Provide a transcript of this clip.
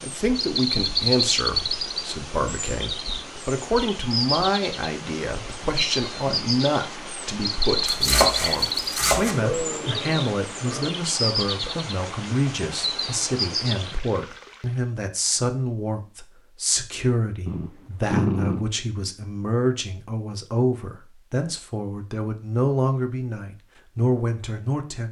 I think that we can answer, said Barbicane, but according to my idea, the question ought not to be put in that form. Weymouth, a hamlet, was then the suburb of Melcombe Regis, a city and port. To him that sudden warmth, security, that out of which he was emerging or was over. Thenceforward there would no longer be night, nor winter, nor tempest.